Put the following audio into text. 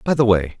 By the way,